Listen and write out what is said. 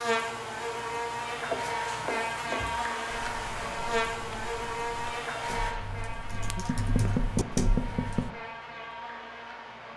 (no speech)